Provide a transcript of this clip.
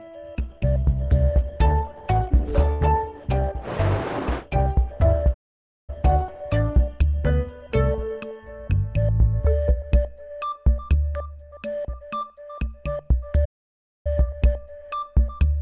(no speech)